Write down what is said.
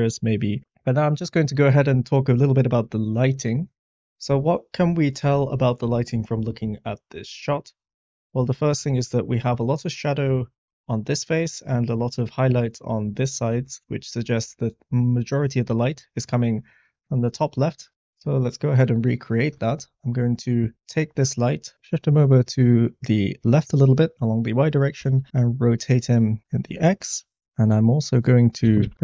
maybe. But now I'm just going to go ahead and talk a little bit about the lighting. So what can we tell about the lighting from looking at this shot? Well, the first thing is that we have a lot of shadow on this face and a lot of highlight on this side, which suggests that the majority of the light is coming from the top left. So let's go ahead and recreate that. I'm going to take this light, shift him over to the left a little bit along the Y direction and rotate him in the X. And I'm also going to